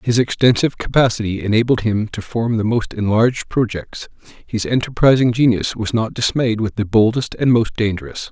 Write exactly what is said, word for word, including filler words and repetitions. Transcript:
His extensive capacity enabled him to form the most enlarged projects. His enterprising genius was not dismayed with the boldest and most dangerous.